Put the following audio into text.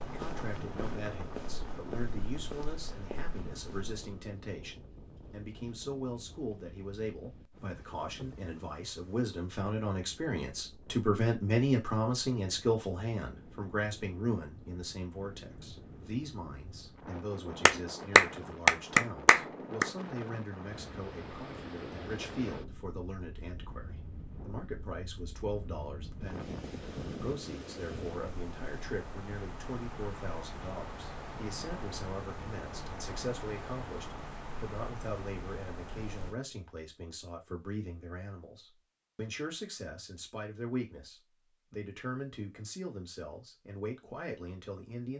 He contracted no bad habits, but learned the usefulness and happiness of resisting temptation, and became so well schooled that he was able, by the caution and advice of wisdom founded on experience, to prevent many a promising and skillful hand from grasping ruin in the same vortex. These mines, and those which exist nearer to the large towns, will some day render New Mexico a profitable and rich field for the learned antiquary. The market price was $12 the penny. The proceeds, therefore, of the entire trip were nearly $24,000. The ascent was, however, commenced and successfully accomplished, but not without labor and an occasional resting place being sought for breathing their animals. To ensure success in spite of their weakness, they determined to conceal themselves and wait quietly until the Indians